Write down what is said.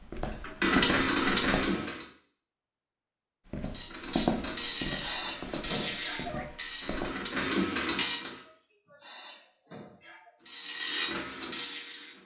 (no speech)